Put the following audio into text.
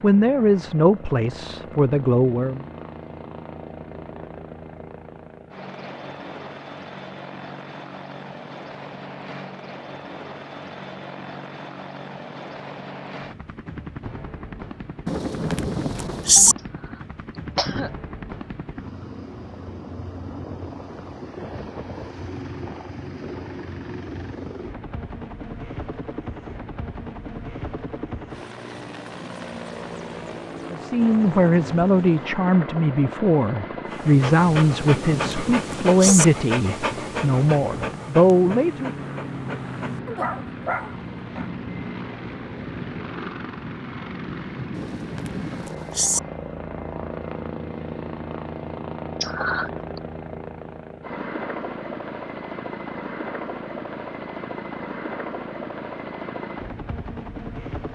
when there is no place for the glowworm. The scene where his melody charmed me before resounds with its sweet-flowing ditty no more, though later...